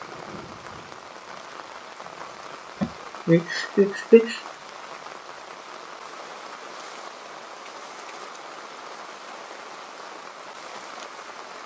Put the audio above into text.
(no speech)